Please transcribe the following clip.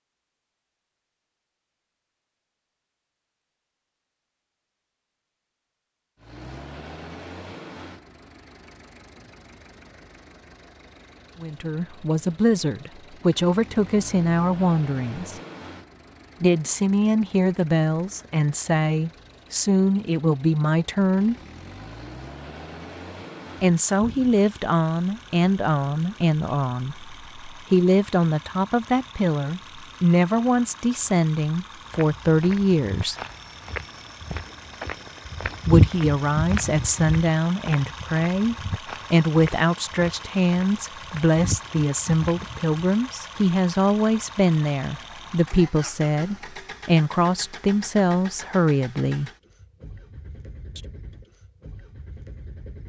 Winter was a blizzard which overtook us in our wanderings. Did Simeon hear the bells and say, "Soon it will be my turn"? And so he lived on and on and on. He lived on the top of that pillar, never once descending, for 30 years. Would he arise at sundown and pray, and with outstretched hands bless the assembled pilgrims? He has always been there, the people said, and crossed themselves hurriedly.